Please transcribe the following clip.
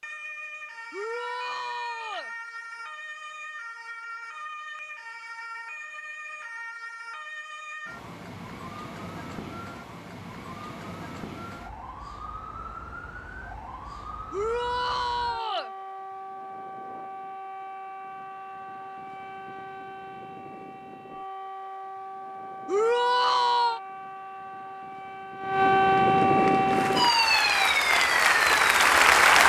(no speech)